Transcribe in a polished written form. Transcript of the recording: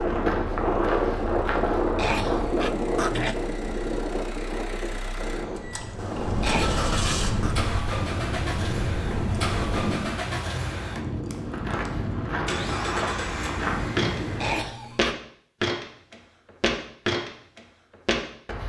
(no speech)